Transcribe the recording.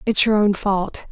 It's your own fault.